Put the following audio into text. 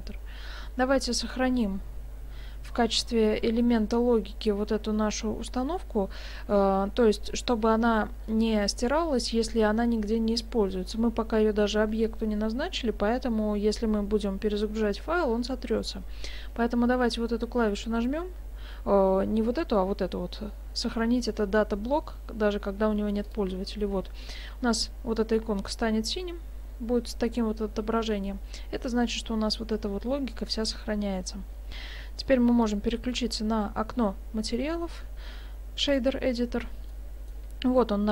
Давайте сохраним в качестве элемента логики вот эту нашу установку, то есть чтобы она не стиралась, если она нигде не используется. Мы пока ее даже объекту не назначили, поэтому если мы будем перезагружать файл, он сотрется. Поэтому давайте вот эту клавишу нажмем, не вот эту, а вот эту вот. Сохранить это дата-блок, даже когда у него нет пользователей. Вот. У нас вот эта иконка станет синим, будет с таким вот отображением. Это значит, что у нас вот эта вот логика вся сохраняется. Теперь мы можем переключиться на окно материалов, Shader Editor. Вот он.